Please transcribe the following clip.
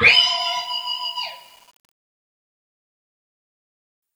(no speech)